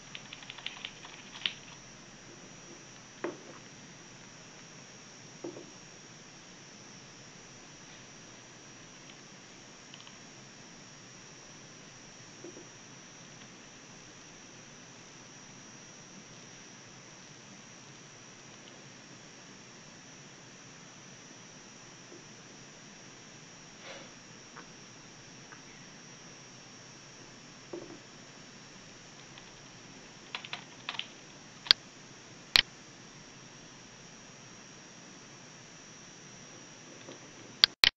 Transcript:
(no speech)